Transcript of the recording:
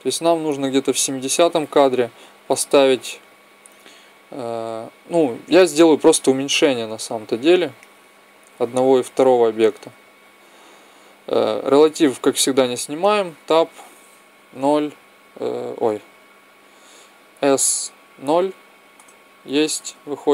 То есть нам нужно где-то в 70-м кадре поставить, ну, я сделаю просто уменьшение на самом-то деле одного и второго объекта. Релатив, как всегда, не снимаем. Tab 0, S0 есть, выходит.